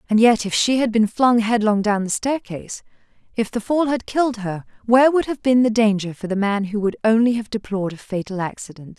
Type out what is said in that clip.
And yet if she had been flung headlong down the staircase, if the fall had killed her, where would have been the danger for the man who would only have deplored a fatal accident?